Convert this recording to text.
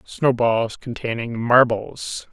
snowballs containing marbles.